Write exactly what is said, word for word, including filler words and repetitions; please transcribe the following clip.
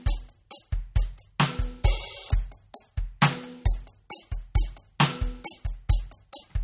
(no speech)